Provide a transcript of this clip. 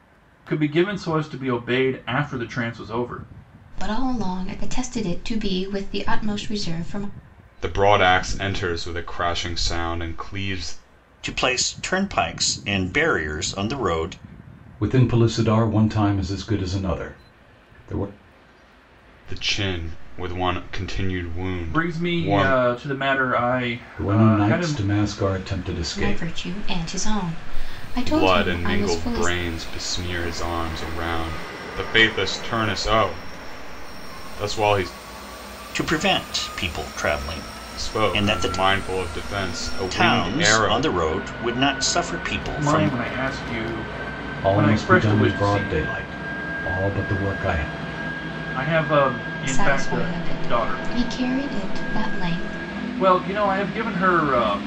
could be given so as to be obeyed after the trance was over. But all along I attested it to be with the utmost reserve from... The broad axe enters with a crashing sound and cleaves... To place turnpikes and barriers on the road. Within Pellucidar, one time is as good as another. There were... The chin, with one continued wound. Brings me to the matter I... When the knights to Masgar attempted escape. My virtue and his own. I told blood him and mingled brains besmear his arms around. The faithless Turnus, oh! That's while he's... To prevent people traveling. Spoke, and that the mindful of defense, a towns on the road would not suffer people from... When I asked you... All must be done in broad daylight. All but the work I have. I have, in fact, a daughter. He carried it that length. Well, you know, I have given her,